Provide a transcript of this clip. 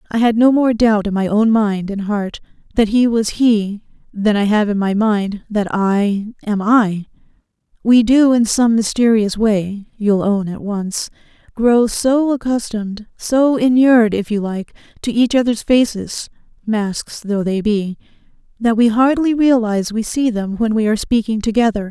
I had no more doubt in my own mind and heart that he was he than I have in my mind that I am I. We do, in some mysterious way, you'll own at once, grow so accustomed, so inured, if you like, to each other's faces, masks though they be, that we hardly realize we see them when we are speaking together,